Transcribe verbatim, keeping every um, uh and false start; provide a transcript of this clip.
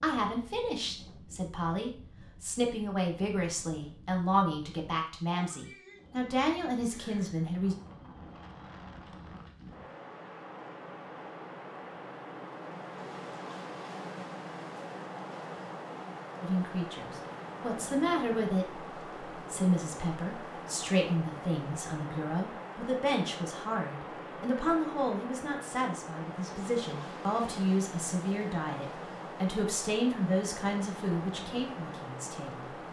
I haven't finished, said Polly, snipping away vigorously and longing to get back to Mamsie. Now Daniel and his kinsman had re- living creatures. What's the matter with it? Said Missus Pepper, straightening the things on the bureau. For the bench was hard, and upon the whole he was not satisfied with his position, resolved to use a severe diet, and to abstain from those kinds of food which came from the king's table.